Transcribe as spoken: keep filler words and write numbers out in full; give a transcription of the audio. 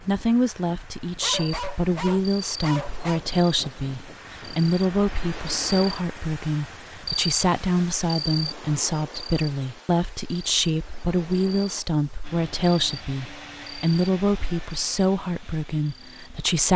Nothing was left to each sheep but a wee little stump where a tail should be, and little Bo Peep was so heartbroken that she sat down beside them and sobbed bitterly. Left to each sheep but a wee little stump where a tail should be, and little Bo Peep was so heartbroken that she sat